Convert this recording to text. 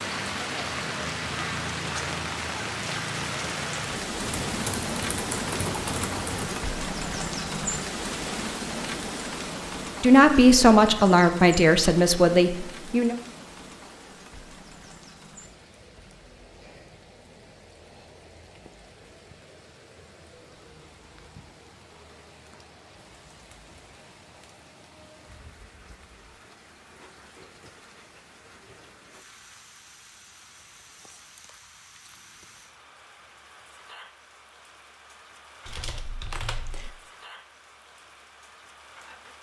Do not be so much alarmed, my dear, said Miss Woodley. You know.